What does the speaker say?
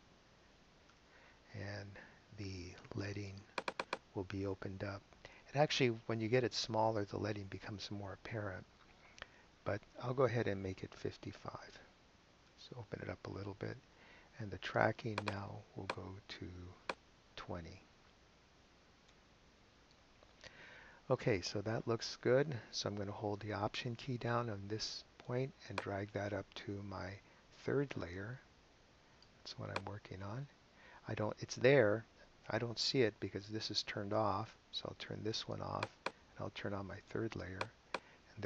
and the leading will be opened up. And actually, when you get it smaller, the leading becomes more apparent. But I'll go ahead and make it 55. So open it up a little bit. And the tracking now will go to 20. Okay, so that looks good. So I'm going to hold the Option key down on this point and drag that up to my third layer. That's what I'm working on. It's there. I don't see it because this is turned off. So I'll turn this one off and I'll turn on my third layer.